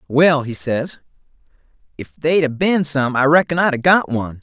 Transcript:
"Well," he says, "if they'd have been some, I reckon I'd have got one."